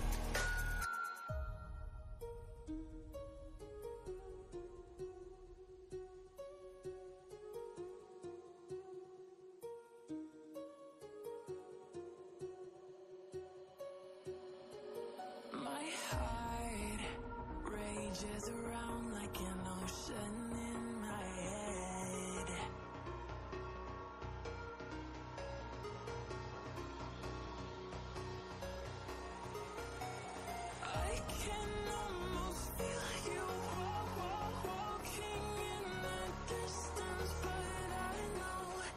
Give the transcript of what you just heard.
My heart rages around like an ocean in my head. I can almost feel you walking in the distance, but I know